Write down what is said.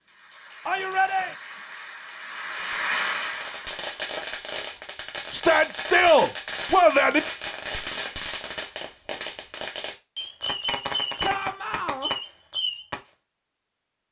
Are you ready? Stand still. Well then.